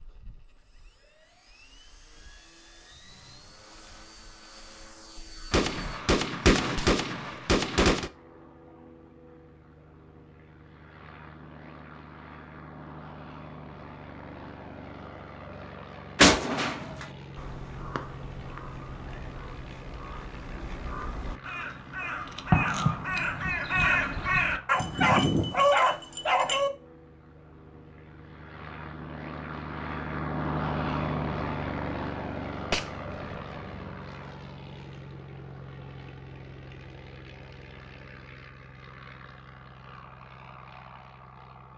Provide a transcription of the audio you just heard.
(no speech)